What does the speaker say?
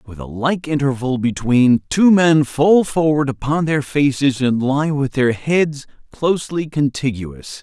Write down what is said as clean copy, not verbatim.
with a like interval between, 2 men fall forward upon their faces and lie with their heads closely contiguous.